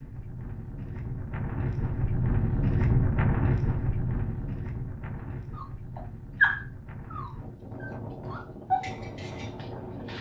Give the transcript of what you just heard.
(no speech)